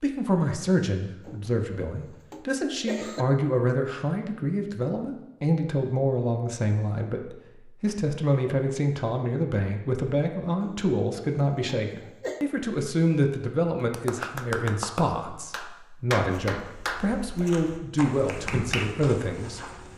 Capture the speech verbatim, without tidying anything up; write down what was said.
Speaking for my surgeon, observed Billy, doesn't she argue a rather high degree of development? Andy told more along the same line, but his testimony of having seen Tom near the bank with a bag of odd tools could not be shaken. Safer to assume that the development is higher in spots, not in general. Perhaps we will do well to consider other things